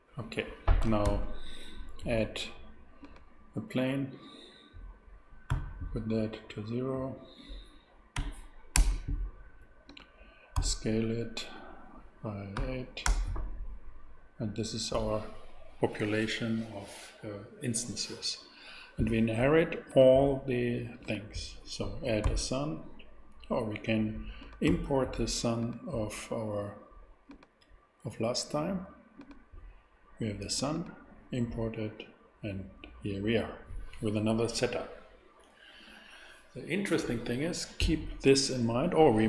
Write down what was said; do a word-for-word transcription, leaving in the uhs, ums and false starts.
Okay, now add a plane, put that to zero, scale it by eight, and this is our population of uh, instances. And we inherit all the things. So add a sun, or we can import the sun of our of last time. We have the sun imported, and here we are with another setup. The interesting thing is, keep this in mind, or we